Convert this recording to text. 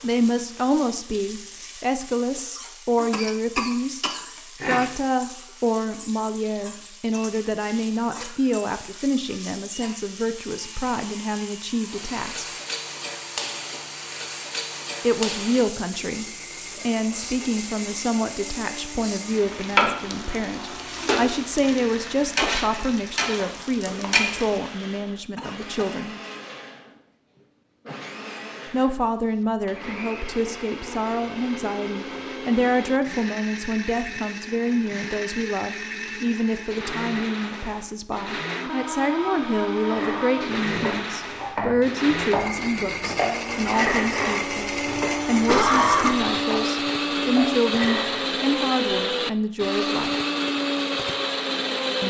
They must almost be Aeschylus or Euripides, Goethe or Molière, in order that I may not feel after finishing them a sense of virtuous pride in having achieved a task. It was real country, and speaking from the somewhat detached point of view of the masculine parent, I should say there was just the proper mixture of freedom and control in the management of the children. No father and mother can hope to escape sorrow and anxiety, and there are dreadful moments when death comes very near those we love, even if for the time being it passes by. At Sagamore Hill we love a great many things, birds and trees and books, and all things beautiful, and horses and rifles, and children, and hard work, and the joy of life.